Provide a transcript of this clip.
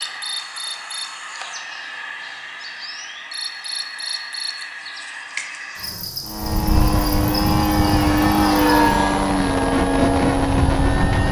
(no speech)